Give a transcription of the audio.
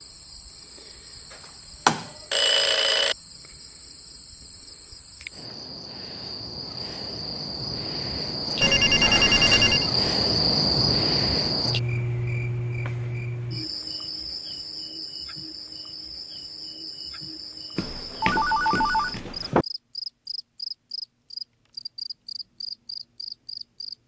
(no speech)